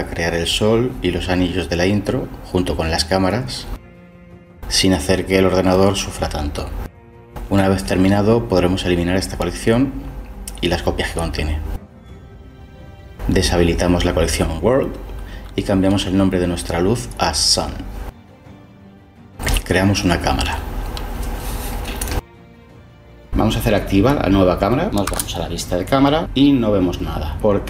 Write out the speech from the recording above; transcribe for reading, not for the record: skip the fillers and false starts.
a crear el sol y los anillos de la intro junto con las cámaras, sin hacer que el ordenador sufra tanto. Una vez terminado podremos eliminar esta colección y las copias que contiene. Deshabilitamos la colección World y cambiamos el nombre de nuestra luz a Sun. Creamos una cámara. Vamos a hacer activa la nueva cámara. Nos vamos a la vista de cámara y no vemos nada, porque